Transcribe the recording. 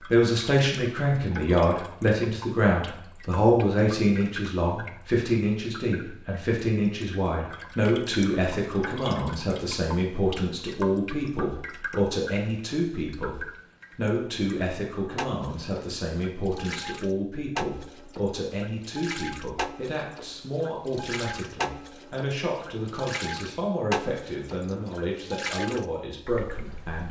There was a stationary crank in the yard let into the ground. The hole was 18 inches long, 15 inches deep, and 15 inches wide. No two ethical commands have the same importance to all people, or to any two people. No two ethical commands have the same importance to all people, or to any two people. It acts more automatically, and a shock to the conscience is far more effective than the knowledge that a law is broken and